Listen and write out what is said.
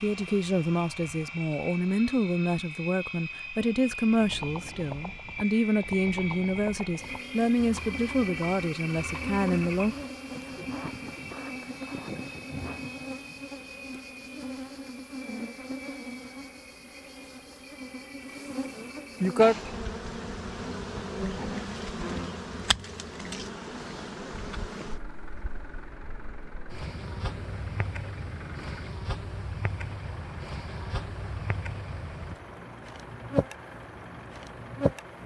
The education of the masters is more ornamental than that of the workmen, but it is commercial still, and even at the ancient universities, learning is but little regarded unless it can in the long... You cut.